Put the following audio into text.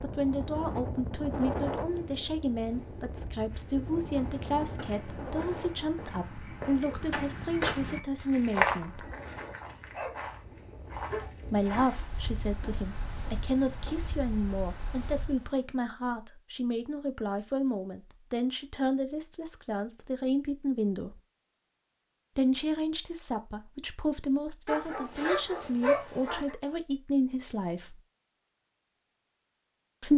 But wenn der door opened to admit not only the Shaggy Man, but Scraps the Woozy and the Glass Cat, Dorothy jumped up and looked at her strange visitors in amazement. "My love," she said to him, "I cannot kiss you any more, and that will break my heart." She made no reply for a moment. Then she turned a listless glance to the rain-beaten window. Then she arranged his supper, which proved the most varied and delicious meal Ojo had ever eaten in his life.